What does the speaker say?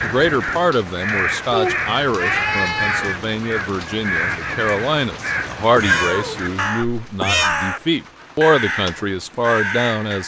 The greater part of them were Scotch-Irish from Pennsylvania, Virginia, the Carolinas, a hardy race who knew not defeat. The floor of the country as far down as